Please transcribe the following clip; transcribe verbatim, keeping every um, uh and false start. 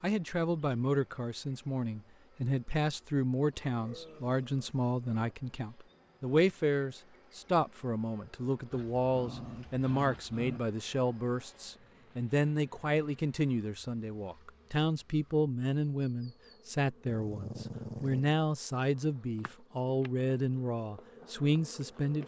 I had traveled by motor car since morning, and had passed through more towns, large and small, than I can count. The wayfarers stopped for a moment to look at the walls and the marks made by the shell bursts, and then they quietly continued their Sunday walk. Townspeople, men and women, sat there once, where now sides of beef, all red and raw, swing suspended